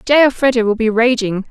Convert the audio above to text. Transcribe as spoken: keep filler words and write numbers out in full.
Geoffrida will be raging